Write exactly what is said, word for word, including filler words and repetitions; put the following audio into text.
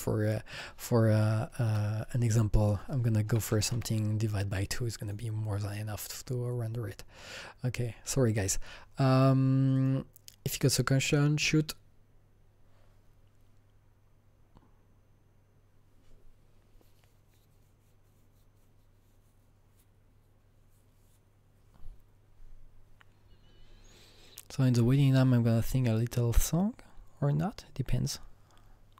for uh, for uh, uh, an example, I'm gonna go for something divide by two. Is gonna be more than enough to render it. Okay, sorry guys. Um, if you got a question, shoot. So in the waiting time, I'm gonna sing a little song or not, depends.